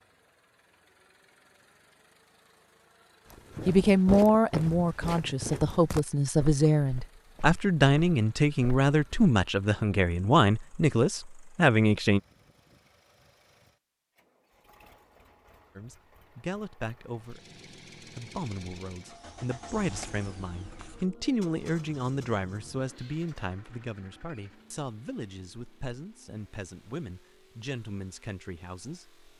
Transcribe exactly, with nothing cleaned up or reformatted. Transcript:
He became more and more conscious of the hopelessness of his errand. After dining and taking rather too much of the Hungarian wine, Nicholas, having exchanged terms, galloped back over abominable roads in the brightest frame of mind, continually urging on the driver so as to be in time for the governor's party. Saw villages with peasants and peasant women, gentlemen's country houses,